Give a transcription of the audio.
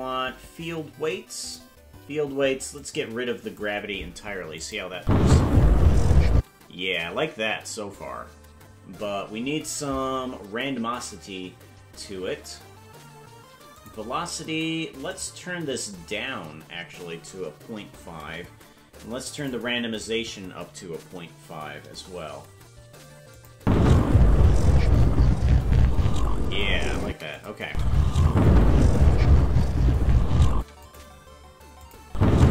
want field weights. Field weights, let's get rid of the gravity entirely, see how that looks. Yeah, I like that so far. But we need some randomosity to it. Velocity, let's turn this down, actually, to a 0.5. And let's turn the randomization up to a 0.5 as well. Yeah, I like that. Okay.